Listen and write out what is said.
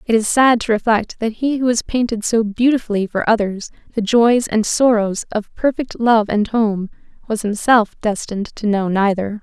It is sad to reflect that he who has painted so beautifully for others the joys and sorrows of perfect love and home was himself destined to know neither.